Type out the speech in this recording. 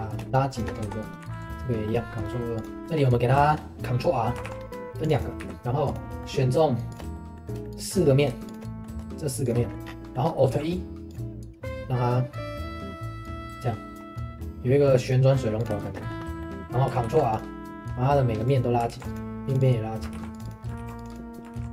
拉紧的动作，这个也一样 ，Ctrl 2，这里我们给它 Ctrl R， 分2个，然后选中4个面，这4个面，然后 Alt 1，让它这样有一个旋转水龙头的感觉，然后 Ctrl R， 把它的每个面都拉紧，边边也拉紧。